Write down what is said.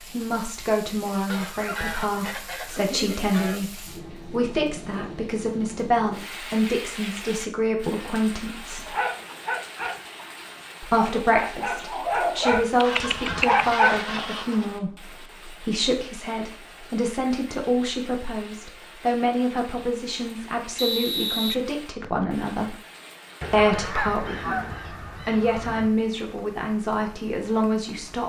"You must go tomorrow, I'm afraid, Papa," said she tenderly. "We fixed that because of Mr. Bell and Dixon's disagreeable acquaintance." After breakfast, she resolved to speak to her father about the funeral. He shook his head and assented to all she proposed, though many of her propositions absolutely contradicted one another. "Dare to part with you, and yet I am miserable with anxiety as long as you stop